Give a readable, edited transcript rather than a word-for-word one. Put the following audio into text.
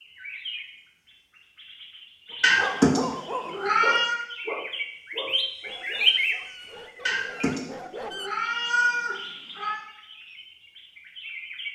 (no speech)